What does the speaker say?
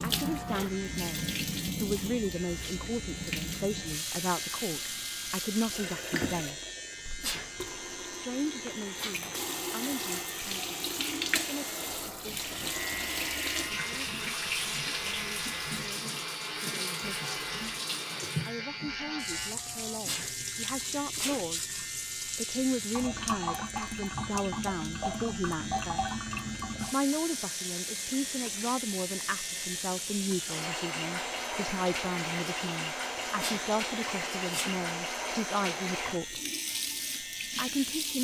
After his standing with Mary, who was really the most important to them socially about the court, I could not exactly say. Strange as it may seem, unintentional I have often told you to let her alone. He has sharp claws. The king was really tired of Catherine's sour frown before he mounted her. My lord of Buckingham is pleased to make rather more of an ass of himself than usual this evening, replied Brandon with a smile, as he started across the room to Mary, whose eye he had caught. I can teach him